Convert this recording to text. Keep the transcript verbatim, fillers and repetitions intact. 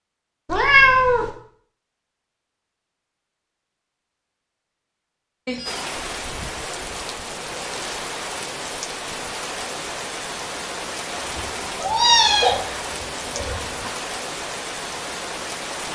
(no speech)